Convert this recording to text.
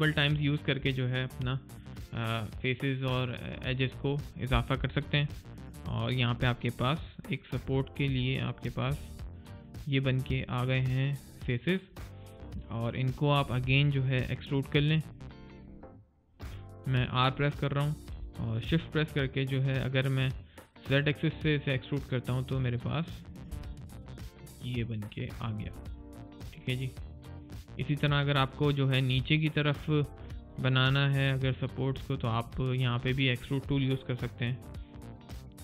Multiple times use करके जो है अपना फेसेस और एजेस को इजाफा कर सकते हैं। और यहाँ पे आपके पास एक सपोर्ट के लिए आपके पास ये बन के आ गए हैं फेसेस, और इनको आप अगेन जो है एक्सट्रूड कर लें। मैं R प्रेस कर रहा हूँ और शिफ्ट प्रेस करके जो है अगर मैं Z एक्सिस से इसे एक्सट्रूड करता हूँ तो मेरे पास ये बन के आ गया। ठीक है जी। इसी तरह अगर आपको जो है नीचे की तरफ बनाना है अगर सपोर्ट्स को, तो आप यहाँ पे भी एक्सट्रूड टूल यूज़ कर सकते हैं।